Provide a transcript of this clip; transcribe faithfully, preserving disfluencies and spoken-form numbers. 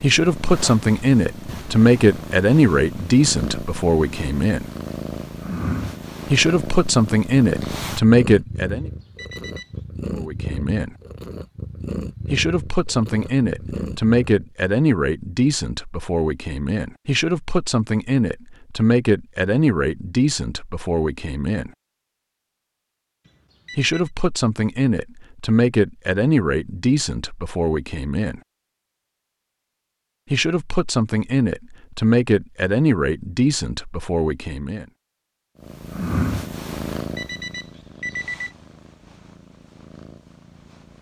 He should have put something in it to make it, at any rate, decent before we came in. He should have put something in it to make it, at any before we came in. He should have put something in it to make it, at any rate, decent before we came in. He should have put something in it to make it, at any rate, decent before we came in. He should have put something in it to make it, at any rate, decent before we came in. He should have put something in it to make it, at any rate, decent before we came in.